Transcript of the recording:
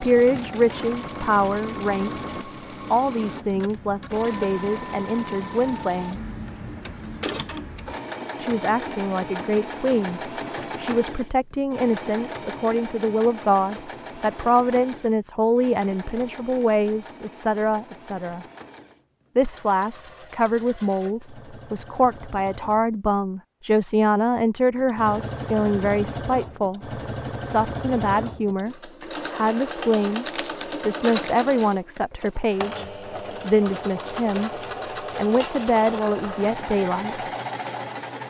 Peerage, riches, power, rank, all these things left Lord David and entered Gwynplaine. She was acting like a great queen. She was protecting innocence according to the will of God, that providence in its holy and impenetrable ways, etc., etc. This flask, covered with mould, was corked by a tarred bung. Josiana entered her house feeling very spiteful, supped in a bad humour, had the spleen, dismissed everyone except her page, then dismissed him, and went to bed while it was yet daylight.